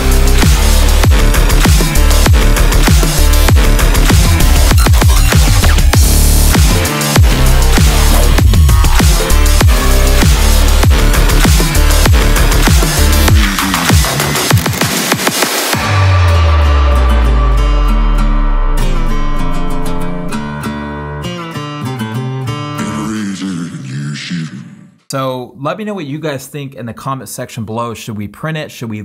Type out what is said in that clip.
So let me know what you guys think in the comment section below. Should we print it? Should we